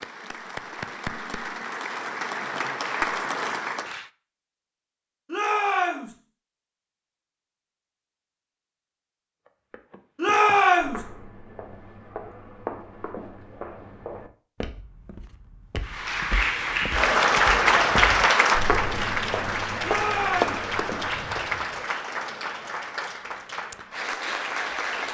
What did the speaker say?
(no speech)